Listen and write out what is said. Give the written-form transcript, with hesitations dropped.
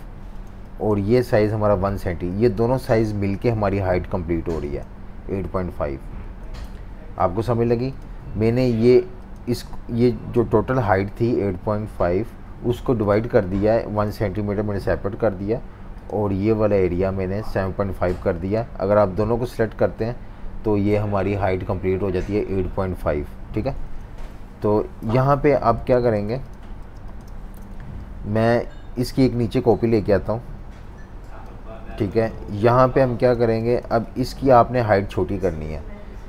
और ये साइज़ हमारा 1 सेंटी, ये दोनों साइज़ मिलके हमारी हाइट कंप्लीट हो रही है 8.5। आपको समझ लगी? मैंने ये जो टोटल हाइट थी 8.5 उसको डिवाइड कर दिया है, 1 सेंटीमीटर मैंने सेपरेट कर दिया और ये वाला एरिया मैंने 7.5 कर दिया। अगर आप दोनों को सिलेक्ट करते हैं तो ये हमारी हाइट कंप्लीट हो जाती है 8.5। ठीक है, तो यहाँ पे आप क्या करेंगे, मैं इसकी एक नीचे कॉपी लेके आता हूँ। ठीक है, यहाँ पे हम क्या करेंगे, अब इसकी आपने हाइट छोटी करनी है।